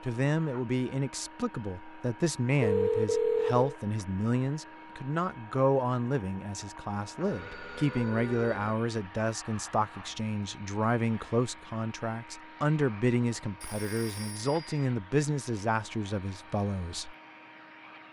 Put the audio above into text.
To them, it will be inexplicable that this man with his health and his millions could not go on living as his class lived, keeping regular hours at desk and stock exchange, driving close contracts, underbidding his competitors, and exulting in the business disasters of his fellows.